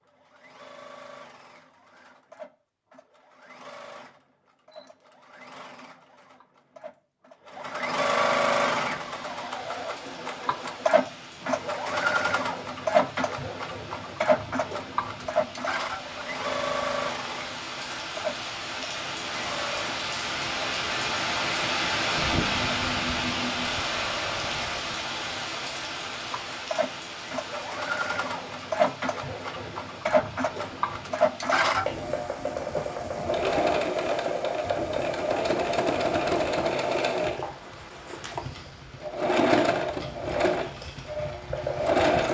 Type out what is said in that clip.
(no speech)